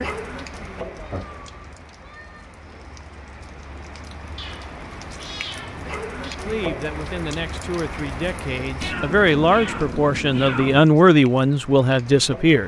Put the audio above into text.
believe that within the next 2 or 3 decades, a very large proportion of the unworthy ones will have disappeared.